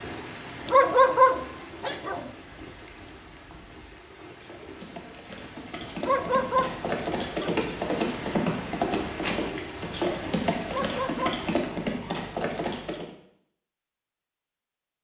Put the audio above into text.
(no speech)